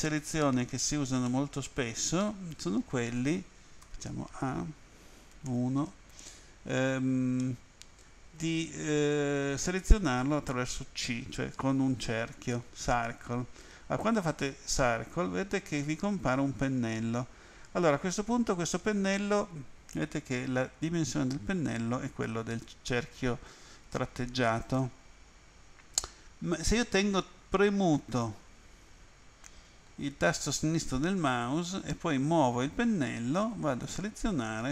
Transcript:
selezione che si usano molto spesso sono quelli, facciamo A1, di selezionarlo attraverso C, cioè con un cerchio, circle. Allora, quando fate circle vedete che vi compare un pennello. Allora a questo punto questo pennello, vedete che la dimensione del pennello è quello del cerchio tratteggiato. Ma se io tengo premuto il tasto sinistro del mouse e poi muovo il pennello, vado a selezionare